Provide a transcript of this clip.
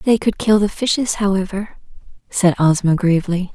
They could kill the fishes, however, said Ozma gravely.